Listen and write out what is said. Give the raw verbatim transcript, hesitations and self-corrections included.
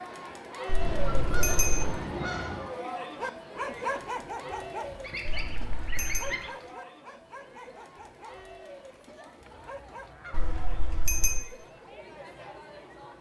(no speech)